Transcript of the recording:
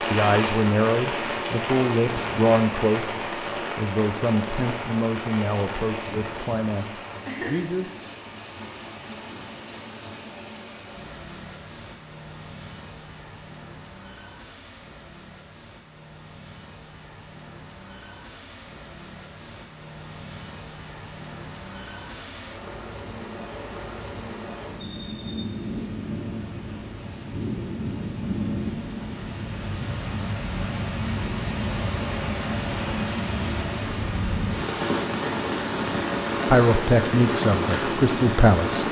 The eyes were narrowed, the full lips drawn close, as though some tense emotion now approached this climax. Jesus? Pyrotechnics of the Crystal Palace.